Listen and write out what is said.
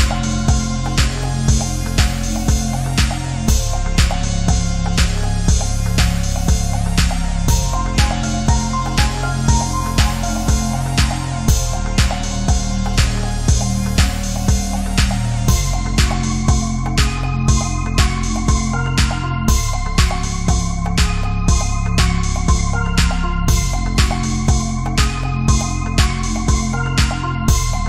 (no speech)